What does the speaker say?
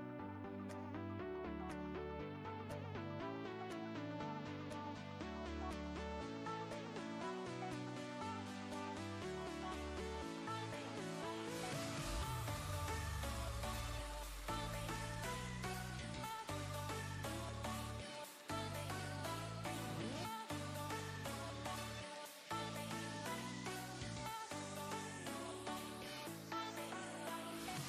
(no speech)